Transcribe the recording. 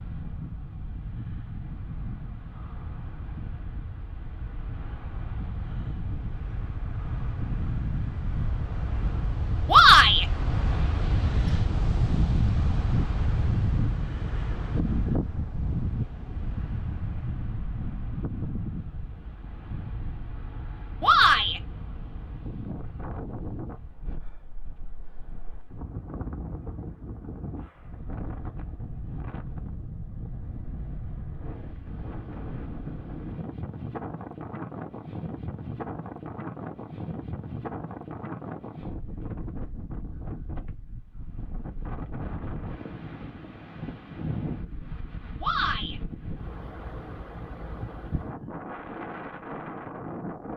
Why? Why?